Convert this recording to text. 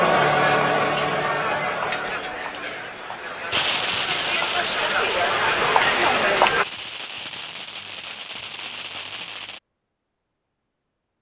(no speech)